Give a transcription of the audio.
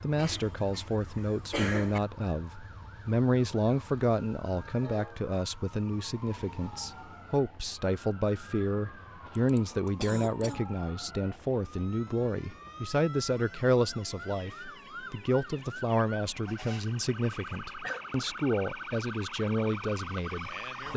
The Master calls forth notes we know not of. Memories long forgotten all come back to us with a new significance. Hopes stifled by fear, yearnings that we dare not recognize, stand forth in new glory. Beside this utter carelessness of life, the guilt of the Flower Master becomes insignificant. In school, as it is generally designated,